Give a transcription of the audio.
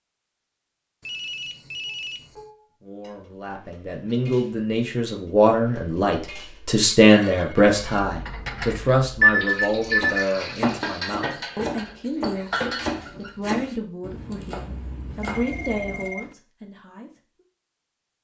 Warm lapping that mingled the natures of water and light, to stand there breast high, to thrust my revolver barrel into my mouth. "Go and kill the oxen that were in the wood for him, and bring their horns and hides